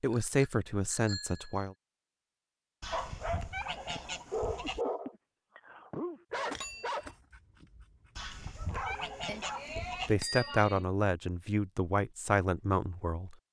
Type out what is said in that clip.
It was safer to ascend such wild. They stepped out on a ledge and viewed the white, silent mountain world.